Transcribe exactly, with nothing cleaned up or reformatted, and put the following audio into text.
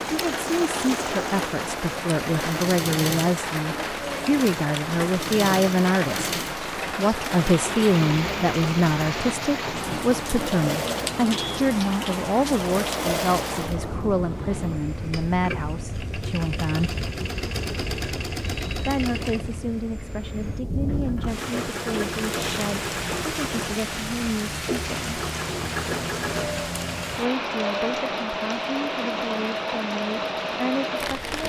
He had soon ceased her efforts to flirt with Gregory Leslie. He regarded her with the eye of an artist. What of his feeling that was not artistic was paternal. I had cured him of all the worst results of his cruel imprisonment in the madhouse, she went on. Then her face assumed an expression of dignity and gently declared when she said, I think you forget to hear me speaking. Great deal both of compassion for the bereaved family and his affectionate